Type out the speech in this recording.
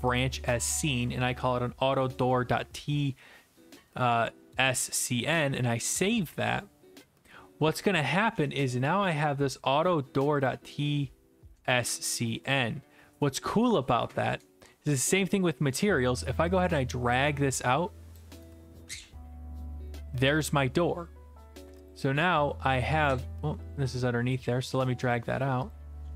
branch as seen, and I call it an autodoor.tscn, and I save that. What's going to happen is now I have this autodoor.tscn. What's cool about that is the same thing with materials. If I go ahead and I drag this out, there's my door. So now I have, well, this is underneath there, so let me drag that out.